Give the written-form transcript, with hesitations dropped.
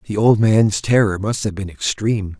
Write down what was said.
The old man's terror must have been extreme.